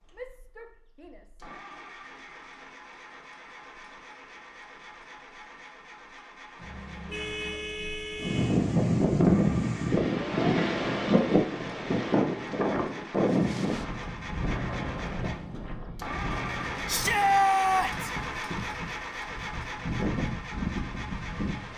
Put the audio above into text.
Mr. Penis.